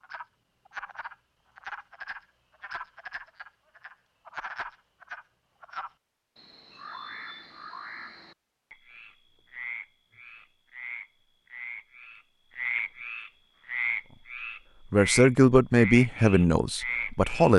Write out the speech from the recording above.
Where Sir Gilbert may be, heaven knows, but Hollis